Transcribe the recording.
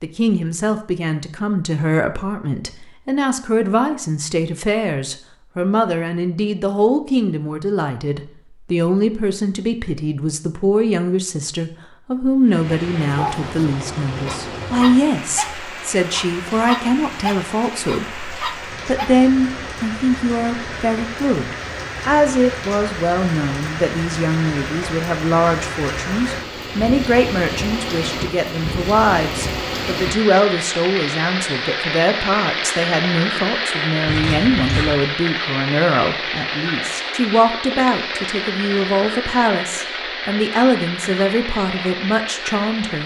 The king himself began to come to her apartment and ask her advice in state affairs. Her mother, and indeed the whole kingdom, were delighted. The only person to be pitied was the poor younger sister, of whom nobody now took the least notice. "Why, yes," said she, "for I cannot tell a falsehood. But then I think you are very good." As it was well known that these young ladies would have large fortunes, many great merchants wished to get them for wives, but the two eldest always answered that for their parts they had no thoughts of marrying anyone below a duke or an earl, at least. She walked about to take a view of all the palace, and the elegance of every part of it much charmed her.